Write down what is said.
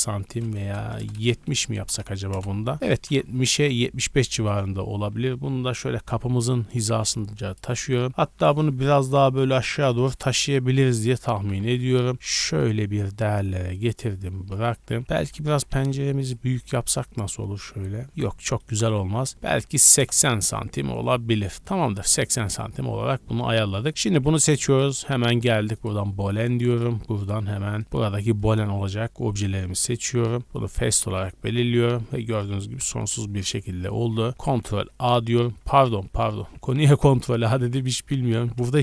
santim veya 70 mi yapsak acaba bunda? Evet, 70'e 75 civarında olabilir. Bunu da şöyle kapımızın hizasınca taşıyorum. Hatta bunu biraz daha böyle aşağı doğru taşıyabiliriz diye tahmin ediyorum. Şöyle bir değerlere getirdim, bıraktım. Belki biraz penceremizi büyük yapsak nasıl olur şöyle? Yok, çok güzel olmaz. Belki 80 santim olabilir. Tamamdır, 80 santim olarak bunu ayarladık. Şimdi bunu seçiyoruz. Hemen geldik, buradan boolean diyorum. Buradan hemen buradaki boolean olacak objelerimi seçiyorum. Bunu fast olarak belirliyorum ve gördüğünüz gibi sonsuz bir şekilde oldu. Ctrl A diyorum. Pardon. Niye Ctrl A dedim hiç bilmiyorum. Burada